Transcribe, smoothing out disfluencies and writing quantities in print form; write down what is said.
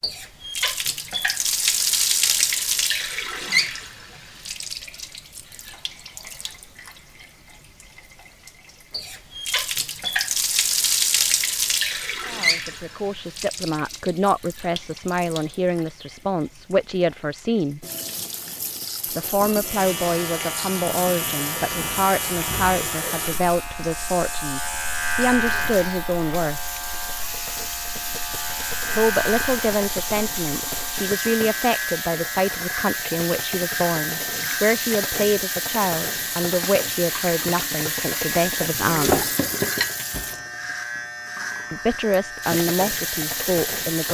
The precocious diplomat could not repress a smile on hearing this response, which he had foreseen. The former ploughboy was of humble origin, but his heart and his character had developed with his fortunes. He understood his own worth. Though but little given to sentiment, he was really affected by the sight of the country in which he was born, where he had played as a child, and of which he had heard nothing since the death of his aunt. The bitterest animosity spoke in the